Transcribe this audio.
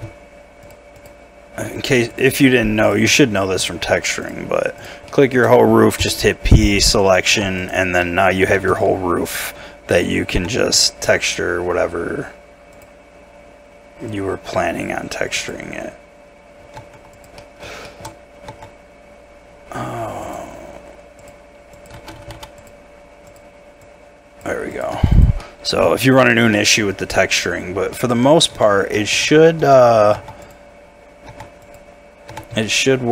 in case, if you didn't know, you should know this from texturing, but click your whole roof, just hit P selection, and then now you have your whole roof that you can just texture whatever you were planning on texturing it. There we go. So if you run into an issue with the texturing, but for the most part, it should